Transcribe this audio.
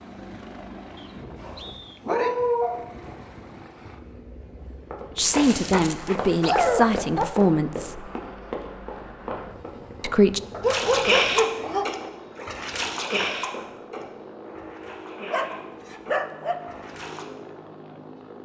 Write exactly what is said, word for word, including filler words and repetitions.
Which seemed to them would be an exciting performance. Creature.